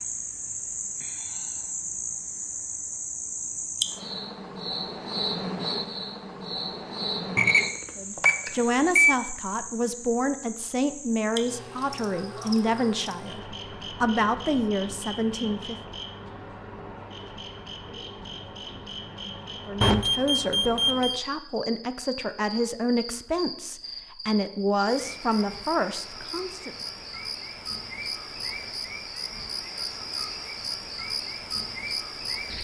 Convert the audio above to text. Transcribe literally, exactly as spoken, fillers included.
Joanna Southcott was born at Saint Mary's Ottery in Devonshire, about the year seventeen fifty. Ferdinand Tozer built her a chapel in Exeter at his own expense, and it was, from the first, constant.